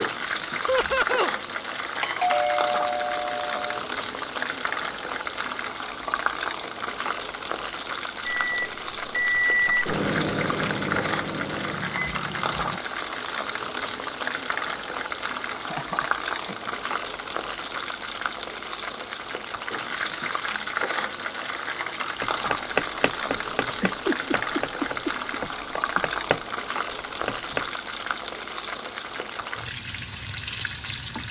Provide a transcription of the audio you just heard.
(no speech)